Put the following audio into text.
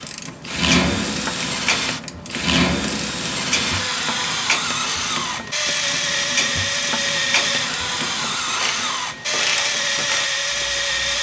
(no speech)